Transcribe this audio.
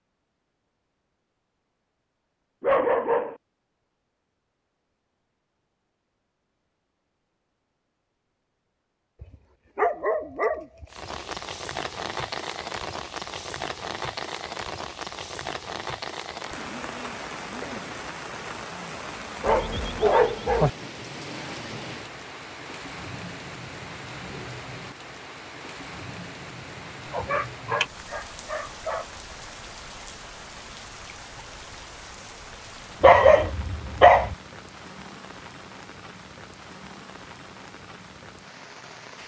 (no speech)